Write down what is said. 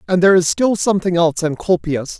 And there is still something else in Colpius.